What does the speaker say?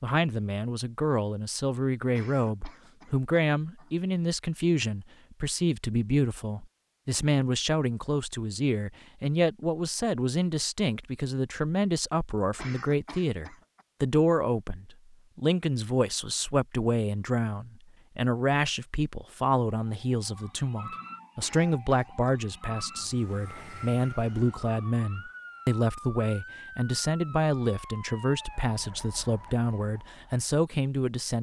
Behind the man was a girl in a silvery gray robe, whom Graham, even in this confusion, perceived to be beautiful. This man was shouting close to his ear, and yet what was said was indistinct because of the tremendous uproar from the great theater. The door opened. Lincoln's voice was swept away and drowned, and a rash of people followed on the heels of the tumult. A string of black barges passed seaward, manned by blue-clad men. They left the way, and descended by a lift and traversed a passage that sloped downward, and so came to a descent